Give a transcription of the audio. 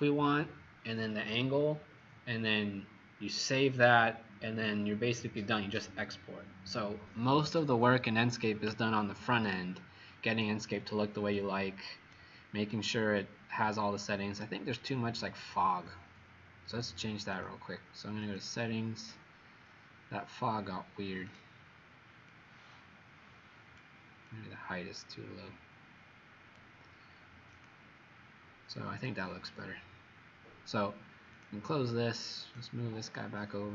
we want, and then the angle, and then you save that, and then you're basically done. You just export. So most of the work in Enscape is done on the front end, getting Enscape to look the way you like, making sure it has all the settings. I think there's too much like fog, so let's change that real quick. So I'm going to go to settings. That fog got weird. Maybe the height is too low. So I think that looks better. So you can close this. Let's move this guy back over.